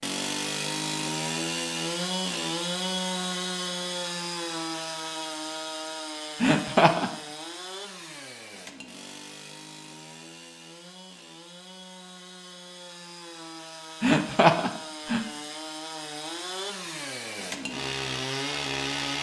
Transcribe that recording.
(no speech)